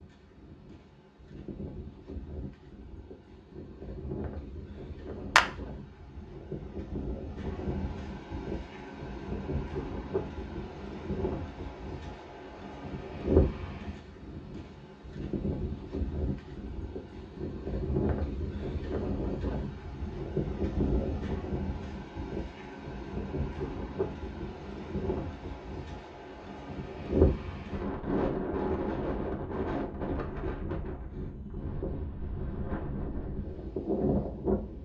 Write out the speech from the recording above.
(no speech)